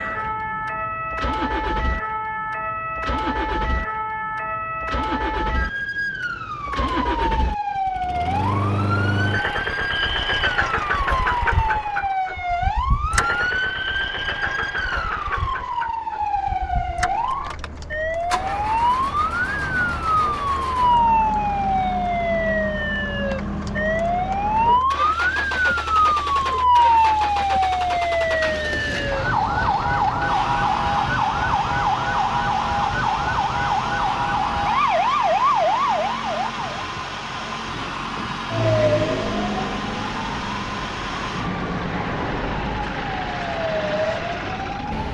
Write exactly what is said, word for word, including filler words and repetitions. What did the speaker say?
(no speech)